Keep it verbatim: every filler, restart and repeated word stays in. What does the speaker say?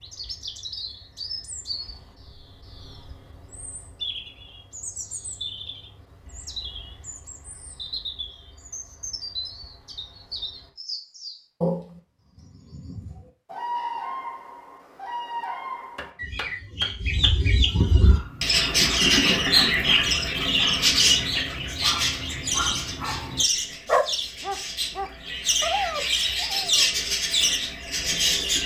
(no speech)